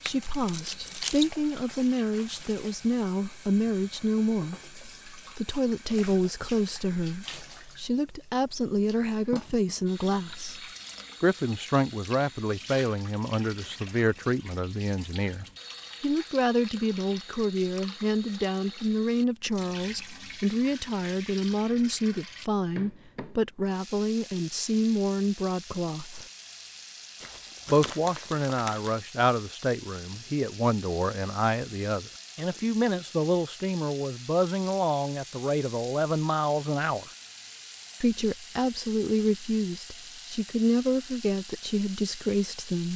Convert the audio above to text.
She paused, thinking of the marriage that was now a marriage no more. The toilet table was close to her. She looked absently at her haggard face in the glass. Griffin's strength was rapidly failing him under the severe treatment of the engineer. He looked rather to be an old courtier handed down from the reign of Charles, and reattired in a modern suit of fine but raveling and seam-worn broadcloth. Both Washburn and I rushed out of the stateroom, he at one door and I at the other. In a few minutes the little steamer was buzzing along at the rate of 11 miles an hour. Preacher absolutely refused. She could never forget that she had disgraced them.